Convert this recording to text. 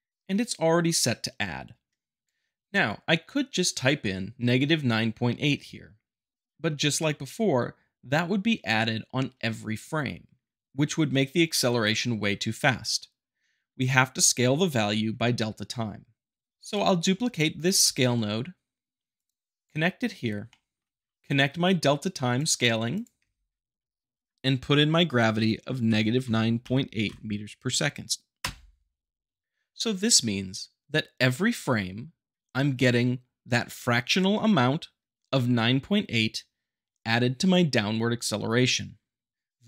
and it's already set to add. Now, I could just type in -9.8 here, but just like before, that would be added on every frame, which would make the acceleration way too fast. We have to scale the value by delta time. So I'll duplicate this scale node, connect it here, connect my delta time scaling, and put in my gravity of -9.8 meters per second. So this means that every frame, I'm getting that fractional amount of 9.8 added to my downward acceleration.